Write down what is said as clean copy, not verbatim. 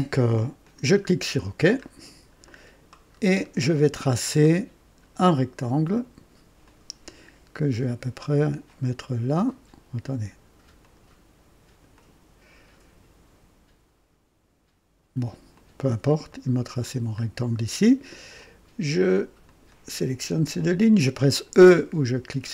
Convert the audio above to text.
Donc, je clique sur OK et je vais tracer un rectangle que je vais à peu près mettre là. Attendez. Bon, peu importe, il m'a tracé mon rectangle ici. Je sélectionne ces deux lignes, je presse E ou je clique